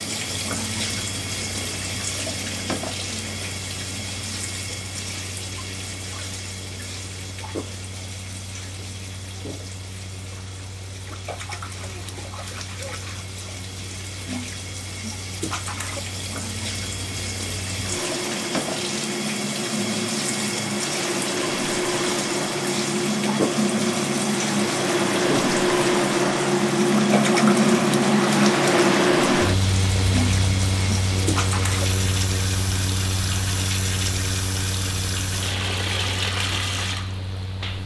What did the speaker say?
(no speech)